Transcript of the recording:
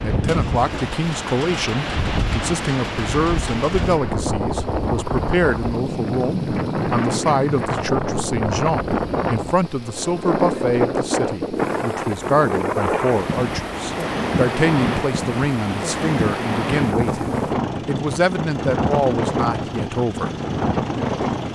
At 10 o'clock, the King's Collation, consisting of preserves and other delicacies, was prepared in the little room on the side of the Church of St. Jean, in front of the silver buffet of the city, which was guarded by 4 archers. D'Artagnan placed the ring on his finger and again waited. It was evident that all was not yet over.